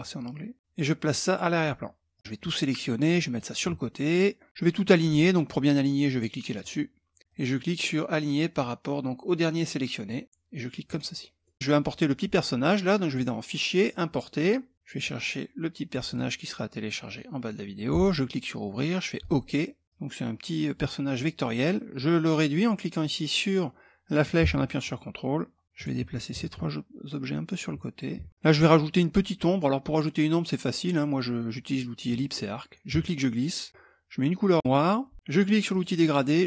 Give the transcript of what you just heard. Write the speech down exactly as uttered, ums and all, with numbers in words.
c'est en anglais, et je place ça à l'arrière-plan. Je vais tout sélectionner, je vais mettre ça sur le côté, je vais tout aligner, donc pour bien aligner, je vais cliquer là-dessus, et je clique sur aligner par rapport donc au dernier sélectionné, et je clique comme ceci. Je vais importer le petit personnage là, donc je vais dans Fichier, Importer, je vais chercher le petit personnage qui sera téléchargé en bas de la vidéo, je clique sur Ouvrir, je fais OK, donc c'est un petit personnage vectoriel, je le réduis en cliquant ici sur la flèche en appuyant sur contrôle. Je vais déplacer ces trois objets un peu sur le côté. Là, je vais rajouter une petite ombre. Alors, pour rajouter une ombre, c'est facile, hein. Moi, j'utilise l'outil ellipse et arc. Je clique, je glisse. Je mets une couleur noire. Je clique sur l'outil dégradé.